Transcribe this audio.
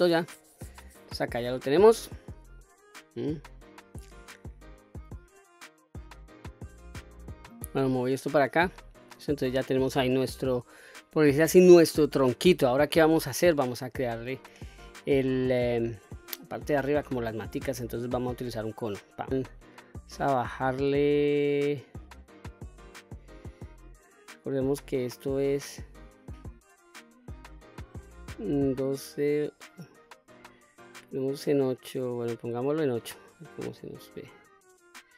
Perfecto, ya. Pues acá ya lo tenemos. Bueno, moví esto para acá. Entonces ya tenemos ahí nuestro, por decir así, nuestro tronquito. Ahora, ¿qué vamos a hacer? Vamos a crearle la parte de arriba como las maticas. Entonces vamos a utilizar un cono. Vamos a bajarle. Recordemos que esto es 12. Ponemos en 8. Bueno, pongámoslo en 8. ¿Cómo se nos ve?